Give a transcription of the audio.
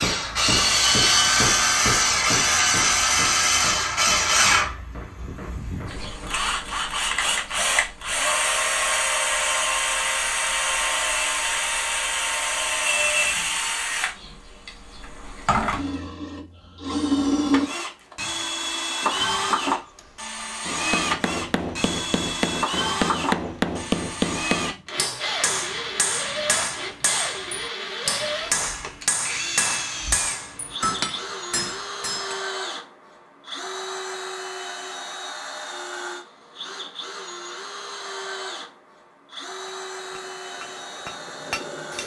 (no speech)